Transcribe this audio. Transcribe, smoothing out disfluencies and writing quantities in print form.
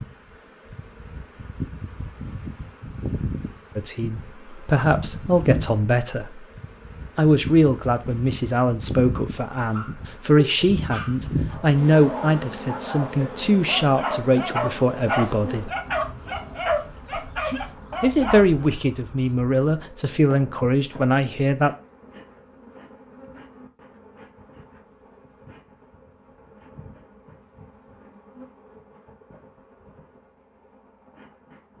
13. Perhaps I'll get on better. I was real glad when Mrs. Allen spoke up for Anne, for if she hadn't, I know I'd have said something too sharp to Rachel before everybody. Is it very wicked of me, Marilla, to feel encouraged when I hear that?